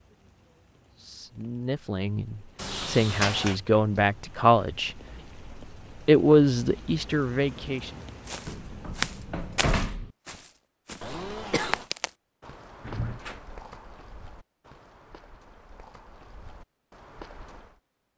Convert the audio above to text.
sniffling and saying how she's going back to college. It was the Easter vacation.